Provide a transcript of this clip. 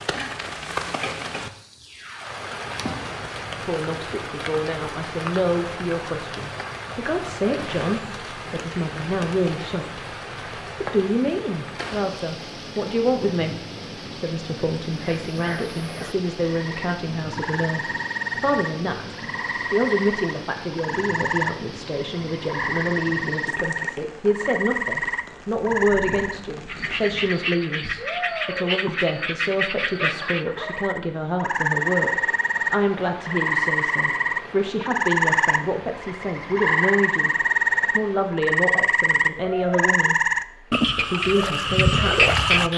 Before not sit before now, I say no to your questions. For God's sake, John, said his mother, now really shocked. What do you mean? Well, sir, what do you want with me? Said Mr. Thornton, pacing round at him as soon as they were in the counting-house of the mill. Farther than that, beyond admitting the fact of your being at the outward station with a gentleman on the evening of the 26th, he had said nothing, not one word against you. Says she must leave us. But her love of death has so affected her spirit, she can't give her heart to her work. I am glad to hear you say so, for if she had been your friend, what Betsy says would have annoyed you. More lovely and more excellent than any other woman. His ears were so attached to some other